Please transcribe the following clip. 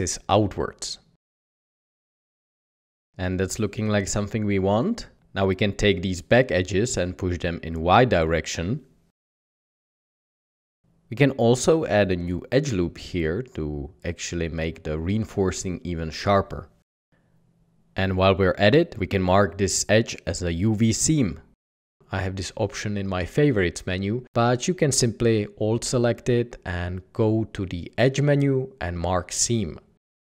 is outwards. And that's looking like something we want. Now we can take these back edges and push them in Y direction. We can also add a new edge loop here to actually make the reinforcing even sharper. And while we're at it, we can mark this edge as a UV seam. I have this option in my favorites menu, but you can simply alt select it and go to the edge menu and mark seam.